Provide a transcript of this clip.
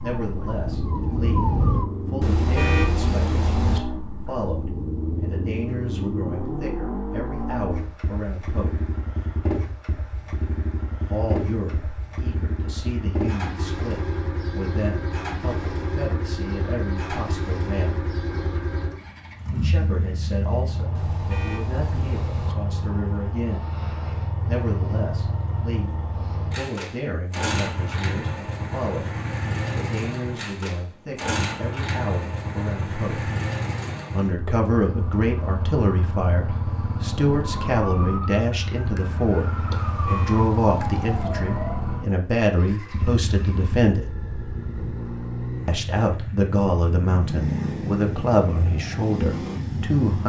Nevertheless, Lee, fully aware of the Spaniards' movements, followed, and the dangers were growing thicker every hour around Pope. All Europe, eager to see the Union split, would then help the Confederacy in every possible manner. Shepard had said also that he would not be able to cross the river again. Nevertheless, Lee, full of daring and adventure, followed, and the dangers were growing thicker every hour around Pope. Under cover of a great artillery fire, Stuart's cavalry dashed into the ford and drove off the infantry in a battery posted to defend it. Dashed out the Gaul of the Mountain with a club on his shoulder, 200